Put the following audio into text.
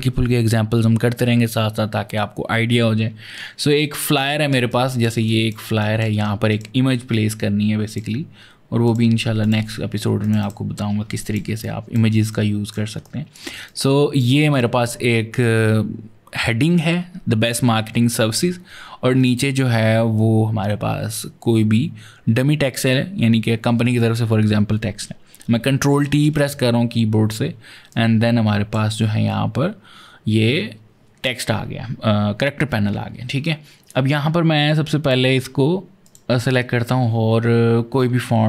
Multiple के examples हम करते रहेंगे साथ साथ ताकि आपको आइडिया हो जाए। सो एक फ्लायर है मेरे पास, जैसे ये एक फ्लायर है, यहाँ पर एक इमेज प्लेस करनी है बेसिकली, और वो भी इंशाल्लाह नेक्स्ट एपिसोड में आपको बताऊंगा किस तरीके से आप इमेजेस का यूज़ कर सकते हैं। सो ये मेरे पास एक हेडिंग है, द बेस्ट मार्केटिंग सर्विसेज, और नीचे जो है वो हमारे पास कोई भी डमी टेक्स्ट है, यानी कि कंपनी की तरफ से फॉर एग्जांपल टेक्स्ट है। मैं Ctrl+T प्रेस कर रहा हूँ कीबोर्ड से, एंड देन हमारे पास जो है यहाँ पर ये टेक्स्ट आ गया, करेक्टर पैनल आ गया, ठीक है। अब यहाँ पर मैं सबसे पहले इसको सेलेक्ट करता हूँ और कोई भी फॉन्ट